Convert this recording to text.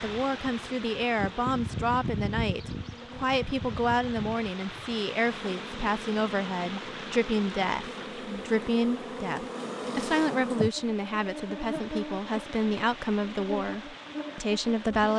The war comes through the air, bombs drop in the night. Quiet people go out in the morning and see air fleets passing overhead, dripping death. Dripping death. A silent revolution in the habits of the peasant people has been the outcome of the war. Of the Battle